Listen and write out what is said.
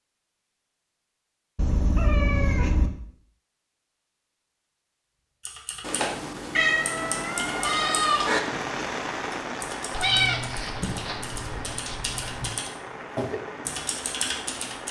(no speech)